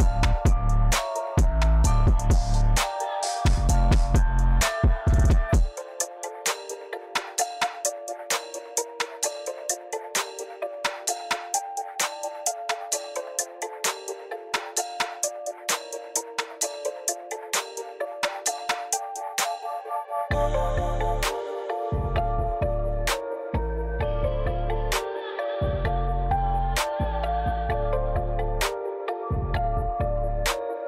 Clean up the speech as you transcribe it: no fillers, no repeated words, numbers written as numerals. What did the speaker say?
(no speech)